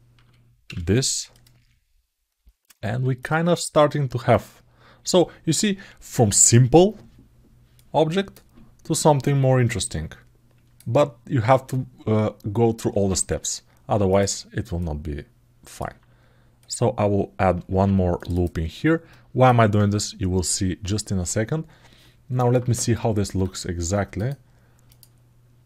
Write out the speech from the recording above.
this, and we're kind of starting to have. So you see, from simple object to something more interesting. But you have to go through all the steps, otherwise it will not be fine. So I will add one more loop in here. Why am I doing this? You will see just in a second. Now let me see how this looks exactly.